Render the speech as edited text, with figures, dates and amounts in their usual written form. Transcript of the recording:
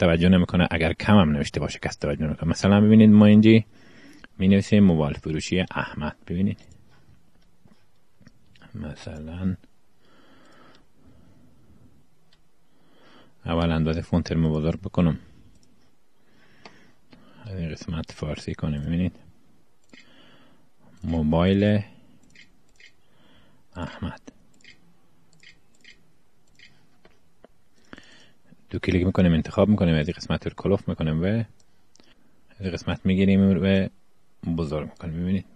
توجه نمیکنه، اگر کم هم نوشته باشه کسی توجه نمیکنه. مثلا ببینید ما اینجا مینویسیم موبایل فروشی احمد، ببینید مثلا اولا باید فونترمو بزرگ بکنم، این قسمت فارسی کنیم. ببینید موبایل احمد، دو کلیک میکنیم انتخاب میکنیم، از این قسمت رو کلوف میکنیم و از این قسمت میگیریم و بزرگ میکنیم. ببینید